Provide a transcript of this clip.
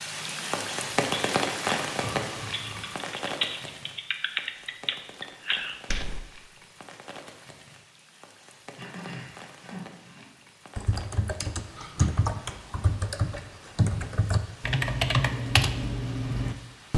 (no speech)